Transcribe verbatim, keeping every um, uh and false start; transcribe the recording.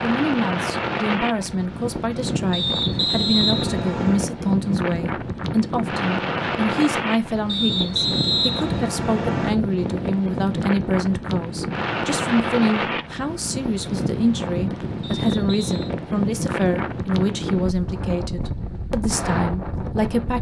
For many months, the embarrassment caused by the strike had been an obstacle in Mister Thornton's way, and often, when his eye fell on Higgins, he could have spoken angrily to him without any present cause, just from feeling how serious was the injury that had arisen from this affair in which he was implicated. At this time, like a pack